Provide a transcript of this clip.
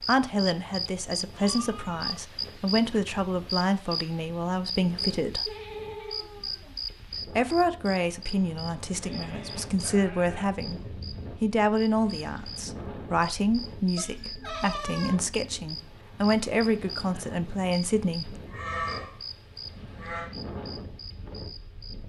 Aunt Helen had this as a pleasant surprise and went to the trouble of blindfolding me while I was being fitted. Everard Gray's opinion on artistic matters was considered worth having. He dabbled in all the arts, writing, music, acting and sketching, and went to every good concert and play in Sydney.